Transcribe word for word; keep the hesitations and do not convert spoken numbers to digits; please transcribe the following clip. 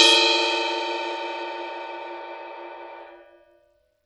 (no speech)